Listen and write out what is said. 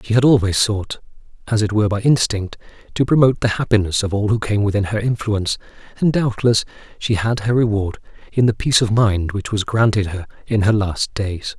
He had always sought, as it were by instinct, to promote the happiness of all who came within her influence, and doubtless she had her reward in the peace of mind which was granted her in her last days.